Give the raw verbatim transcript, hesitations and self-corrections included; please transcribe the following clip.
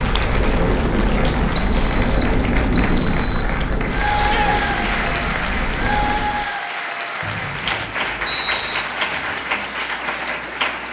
(no speech)